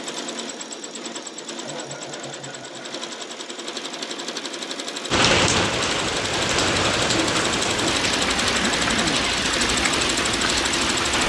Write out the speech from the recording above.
(no speech)